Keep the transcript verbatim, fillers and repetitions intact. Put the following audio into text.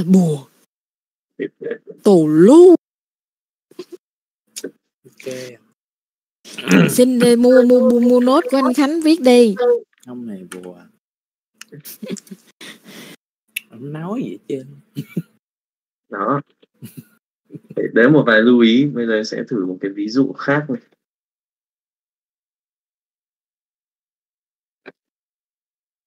buồn, tù luôn. Ok. Xin mua mua mua mua nốt của anh Khánh viết đi. Ông này bùa. Ông nói gì trên. Đó. Đấy một vài lưu ý. Bây giờ sẽ thử một cái ví dụ khác này.